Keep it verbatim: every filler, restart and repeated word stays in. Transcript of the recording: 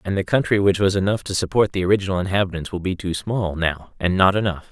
and the country which was enough to support the original inhabitants will be too small now, and not enough.